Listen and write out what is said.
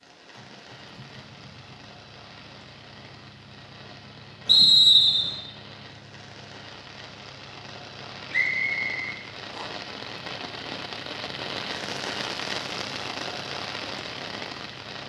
(no speech)